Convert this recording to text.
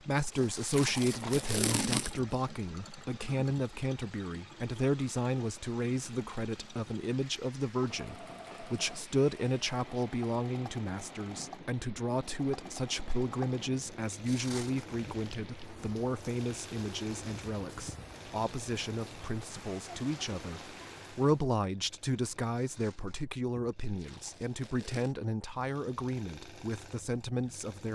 Masters associated with him Dr. Bocking, the Canon of Canterbury, and their design was to raise the credit of an image of the Virgin, which stood in a chapel belonging to Masters, and to draw to it such pilgrimages as usually frequented the more famous images and relics. Opposition of principles to each other, were obliged to disguise their particular opinions, and to pretend an entire agreement with the sentiments of their